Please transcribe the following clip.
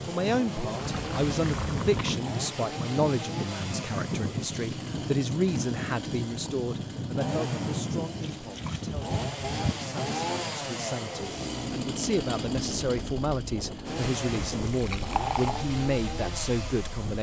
For my own part, I was under the conviction, despite my knowledge of the man's character and history, that his reason had been restored, and I felt under a strong impulse to tell him that I was satisfied as to his sanity, and would see about the necessary formalities for his release in the morning, when he made that so good combination.